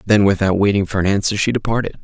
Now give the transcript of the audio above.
Then, without waiting for an answer, she departed.